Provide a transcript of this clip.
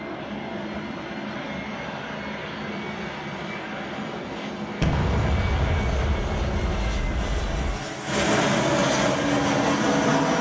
(no speech)